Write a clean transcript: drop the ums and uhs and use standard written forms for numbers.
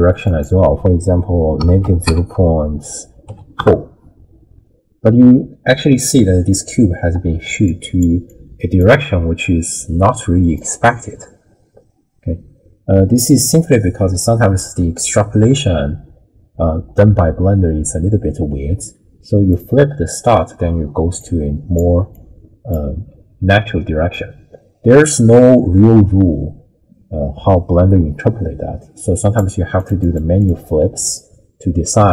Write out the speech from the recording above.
direction as well. For example, negative 0.4. But you actually see that this cube has been shot to a direction which is not really expected. Okay, this is simply because sometimes the extrapolation done by Blender is a little bit weird. So you flip the start, then it goes to a more natural direction. There's no real rule how Blender interprets that. So sometimes you have to do the menu flips to decide